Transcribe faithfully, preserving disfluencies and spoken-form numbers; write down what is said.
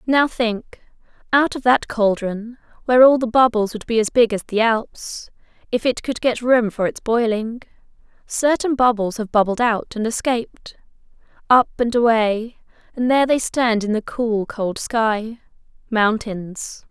Now think, out of that cauldron, where all the bubbles would be as big as the Alps, if it could get room for its boiling, certain bubbles have bubbled out and escaped. Up and away, and there they stand in the cool, cold sky. Mountains.